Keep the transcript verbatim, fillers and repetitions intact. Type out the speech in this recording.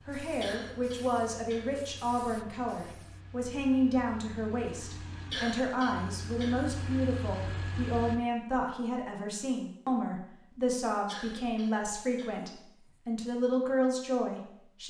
Her hair, which was of a rich auburn color, was hanging down to her waist, and her eyes were the most beautiful the old man thought he had ever seen. Calmer, the sobs became less frequent, and to the little girl's joy,